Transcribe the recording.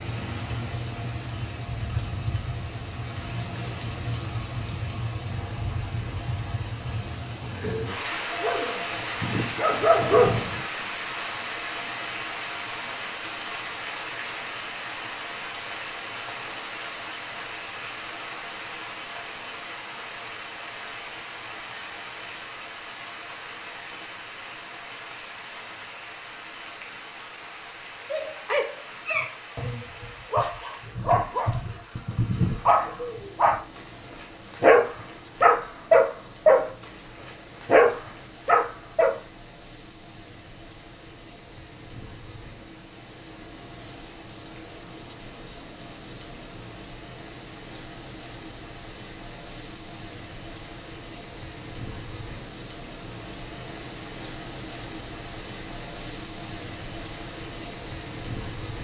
(no speech)